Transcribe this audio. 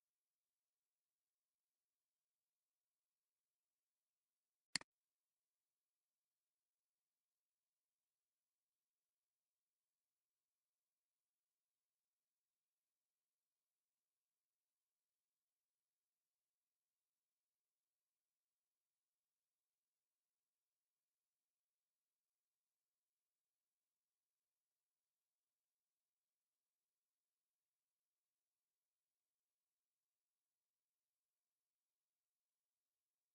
(no speech)